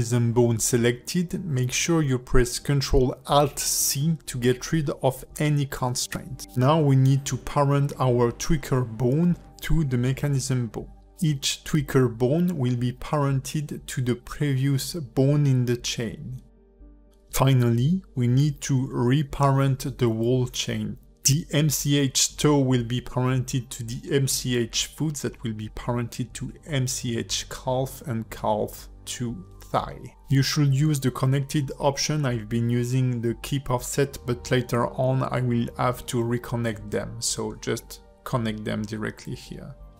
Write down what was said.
bone selected, make sure you press Ctrl-Alt-C to get rid of any constraint. Now we need to parent our tweaker bone to the mechanism bone. Each tweaker bone will be parented to the previous bone in the chain. Finally, we need to reparent the whole chain. The MCH toe will be parented to the MCH foot that will be parented to MCH calf and calf to thigh. You should use the connected option. I've been using the keep offset, but later on I will have to reconnect them, so just connect them directly here.